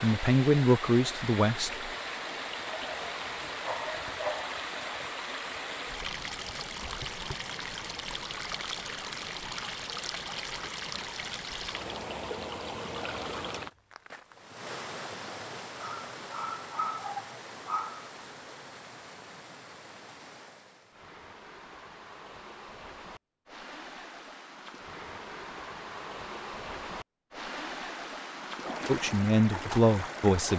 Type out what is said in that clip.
and the penguin rookeries to the west. Touching the end of the glove, voice of